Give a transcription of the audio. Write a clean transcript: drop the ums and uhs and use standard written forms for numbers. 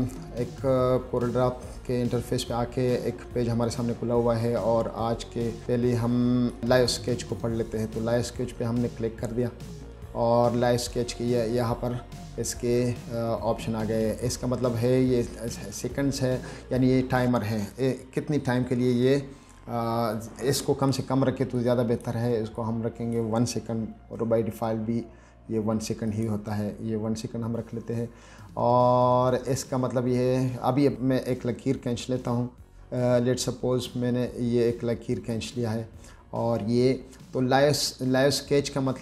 एक कोरलड्रा के इंटरफेस पे आके एक पेज हमारे सामने खुला हुआ है और आज के पहले हम लाइव स्केच को पढ़ लेते हैं। तो लाइव स्केच पे हमने क्लिक कर दिया और लाइव स्केच की यहाँ पर इसके ऑप्शन आ गए। इसका मतलब है ये सेकंड्स है, यानी ये टाइमर है, कितनी टाइम के लिए ये इसको कम से कम रखें तो ज़्यादा बेहतर है। इसको हम रखेंगे 1 सेकंड और बाय डिफ़ॉल्ट भी ये 1 सेकंड ही होता है। ये 1 सेकंड हम रख लेते हैं और इसका मतलब ये है, अभी मैं एक लकीर खींच लेता हूँ। लेट्स सपोज़ मैंने ये एक लकीर खींच लिया है और ये तो लाइव स्केच का मतलब